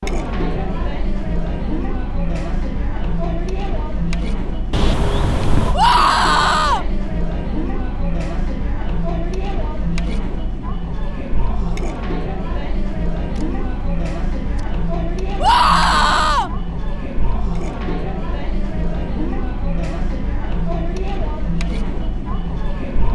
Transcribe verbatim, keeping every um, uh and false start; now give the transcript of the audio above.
(no speech)